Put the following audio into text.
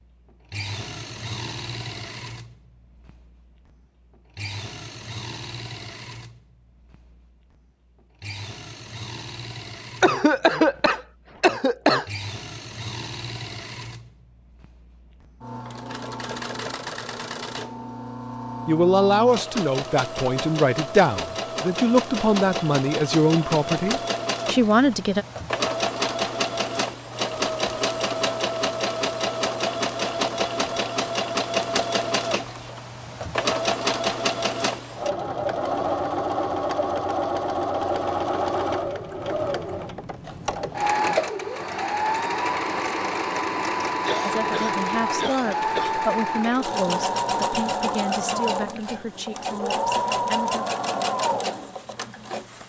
You will allow us to note that point and write it down, that you looked upon that money as your own property? She wanted to get up. Evidently half starved, but with the mouth closed, the pink began to steal back into her cheeks and lips, and with her